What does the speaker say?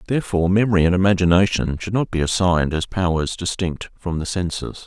Therefore, memory and imagination should not be assigned as powers distinct from the senses.